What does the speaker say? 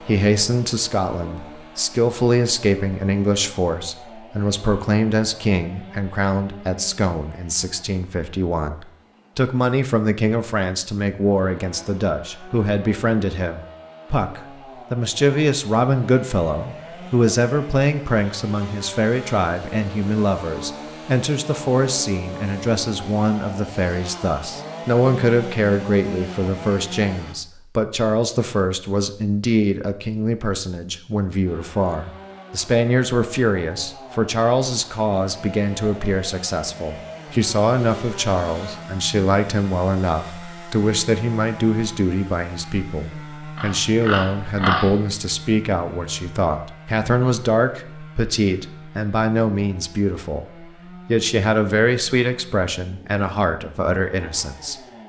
He hastened to Scotland, skillfully escaping an English force, and was proclaimed as king and crowned at Scone in 1651. Took money from the King of France to make war against the Dutch, who had befriended him. Puck, the mischievous Robin Goodfellow, who is ever playing pranks among his fairy tribe and human lovers, enters the forest scene and addresses one of the fairies thus. No one could have cared greatly for the first James, but Charles I was indeed a kingly personage when viewed afar. The Spaniards were furious, for Charles's cause began to appear successful. She saw enough of Charles, and she liked him well enough, to wish that he might do his duty by his people, and she alone had the boldness to speak out what she thought. Catherine was dark, petite, and by no means beautiful, yet she had a very sweet expression and a heart of utter innocence.